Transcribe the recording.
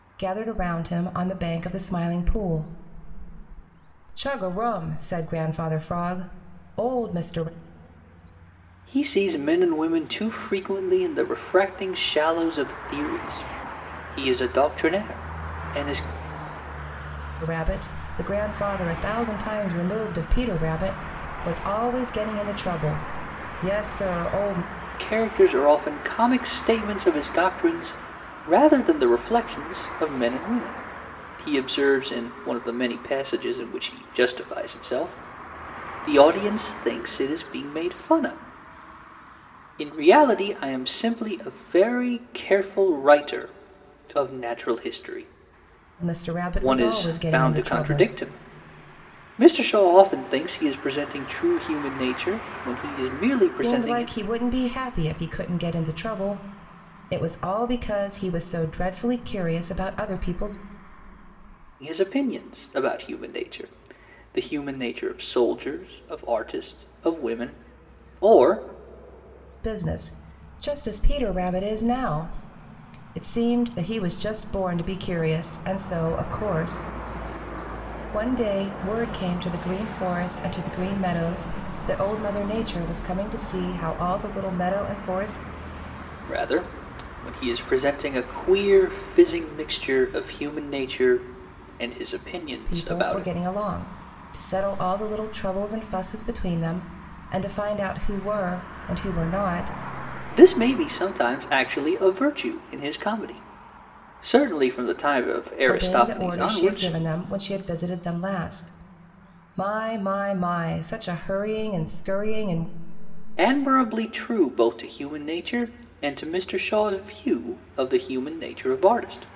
gathered around him on the bank of the Smiling Pool. "Chug-a-rum," said Grandfather Frog. Old Mr. He sees men and women too frequently in the refracting shallows of theories. He is a doctrinaire, and is Rabbit, the grandfather 1,000 times removed of Peter Rabbit, was always getting into trouble. Yes, sir, old characters are often comic statements of his doctrines rather than the reflections of men and women. He observes in one of the many passages in which he justifies himself, "The audience thinks it is being made fun of. In reality, I am simply a very careful writer of natural history." Mr. Rabbit One is bound to contradict him. Mr. Shaw often thinks he is presenting true human nature when he is merely presenting... Seemed like he wouldn't be happy if he couldn't get into trouble. It was all because he was so dreadfully curious about other people's... his opinions about human nature. The human nature of soldiers, of artists, of women, or... business, just as Peter Rabbit is now. It seemed that he was just born to be curious, and so, of course... One day, word came to the Green Forest and to the Green Meadows that Old Mother Nature was coming to see how all the little meadow and forest... Rather, when he is presenting a queer, fizzing mixture of human nature and his opinions people about were getting along, to settle all the little troubles and fusses between them, and to find out who were and who were not. This may be sometimes actually a virtue in his comedy. Certainly from the time of Aristophanes onwards. She had given them when she had visited them last. My, such a hurrying and scurrying and... Admirably true both to human nature and to Mr. Shaw's view of the human nature of artists.